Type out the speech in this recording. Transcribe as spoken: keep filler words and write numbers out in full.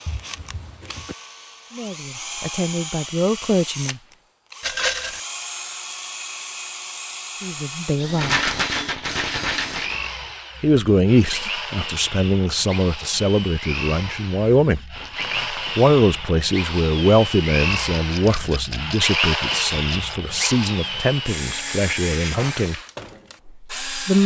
Marian, attended by the old clergyman. Even they arrived. He was going east after spending the summer at a celebrated ranch in Wyoming. One of those places where wealthy men send worthless and dissipated sons for a season of tempings, fresh air and hunting. The